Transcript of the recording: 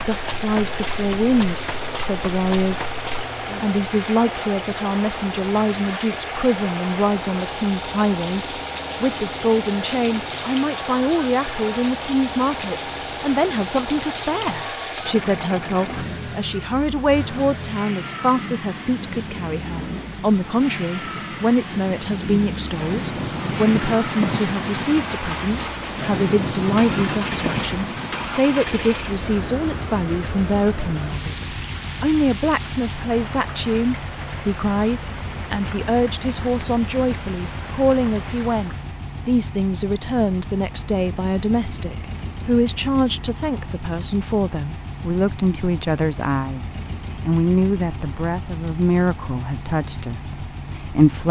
"Dust flies before wind," said the warriors, "and it is likelier that our messenger lies in the Duke's prison and rides on the King's highway. With this golden chain, I might buy all the apples in the King's market, and then have something to spare," she said to herself, as she hurried away toward town as fast as her feet could carry her. On the contrary, when its merit has been extolled, when the persons who have received the present have evinced a lively satisfaction, say that the gift receives all its value from their opinion of it. "Only a blacksmith plays that tune," he cried, and he urged his horse on joyfully, calling as he went. These things are returned the next day by a domestic, who is charged to thank the person for them. We looked into each other's eyes, and we knew that the breath of a miracle had touched us, and